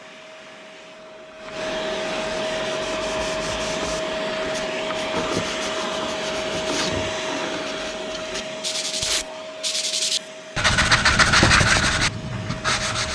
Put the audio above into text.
(no speech)